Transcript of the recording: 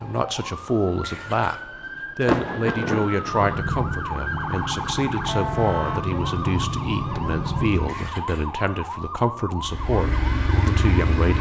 "I'm not such a fool as that." Then Lady Julia tried to comfort him, and succeeded so far that he was induced to eat the mince veal that had been intended for the comfort and support of the two young ladies.